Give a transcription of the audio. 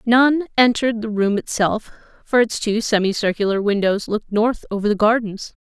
None entered the room itself, for its 2 semicircular windows looked north over the gardens.